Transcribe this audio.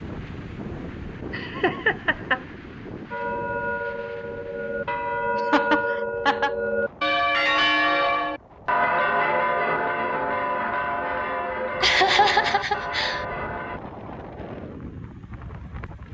(no speech)